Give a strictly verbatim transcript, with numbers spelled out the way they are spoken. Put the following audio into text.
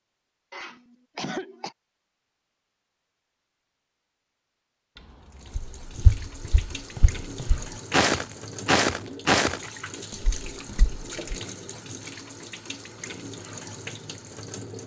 (no speech)